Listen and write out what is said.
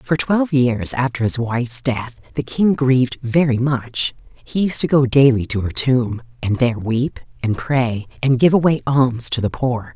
For 12 years after his wife's death, the king grieved very much. He used to go daily to her tomb, and there weep and pray and give away alms to the poor.